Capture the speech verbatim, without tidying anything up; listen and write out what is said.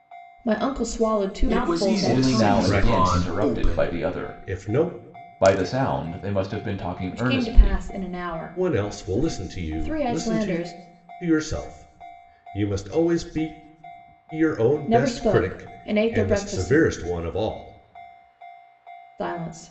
My uncle swallowed two mouthfuls. Only now and again interrupted by the other. If no, by the sound, they must have been talking Which earnestly. Came to pass in an hour. One else will listen to you. Three Icelanders. Listen to yourself. You must always be your own Never best spoke, critic and ate their and breakfast. The severest one of all. Silence.